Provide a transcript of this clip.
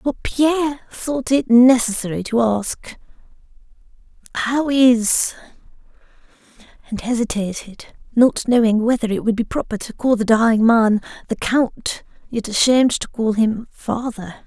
but Pierre thought it necessary to ask, "How is—" and hesitated, not knowing whether it would be proper to call the dying man the Count, yet ashamed to call him father.